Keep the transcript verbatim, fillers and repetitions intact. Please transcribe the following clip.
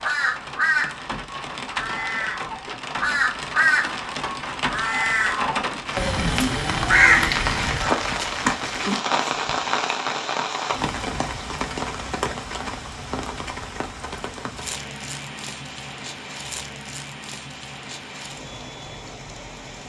(no speech)